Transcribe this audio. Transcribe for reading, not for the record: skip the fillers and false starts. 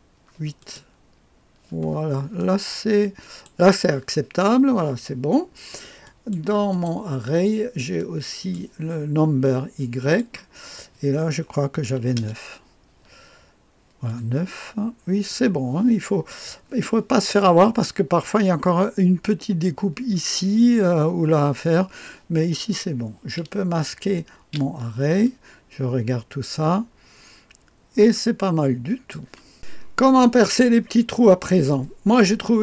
8. Voilà, là c'est acceptable, voilà, c'est bon. Dans mon array, j'ai aussi le number Y, et là je crois que j'avais 9. Voilà, 9, oui c'est bon, hein. Il faut pas se faire avoir, parce que parfois il y a encore une petite découpe ici, ou là à faire, mais ici c'est bon. Je peux masquer mon array, je regarde tout ça, et c'est pas mal du tout. Comment percer les petits trous à présent? Moi j'ai trouvé